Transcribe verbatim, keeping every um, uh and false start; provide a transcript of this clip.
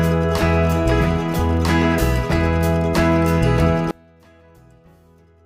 (no speech)